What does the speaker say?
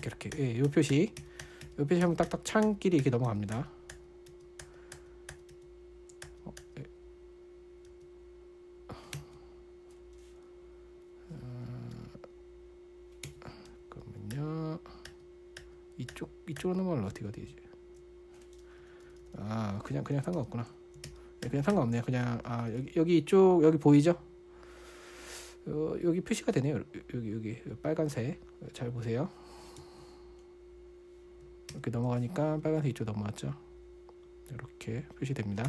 이렇게 예, 요 표시 하면 딱딱 창끼리 이렇게 넘어갑니다. 그러면요 이쪽으로 넘어가면 어떻게 되지? 그냥 상관없구나. 그냥 상관없네요. 그냥 여기 이쪽 여기 보이죠? 여기 표시가 되네요. 여기 빨간색 잘 보세요. 이렇게 넘어가니까 빨간색 이쪽 넘어왔죠. 이렇게 표시됩니다.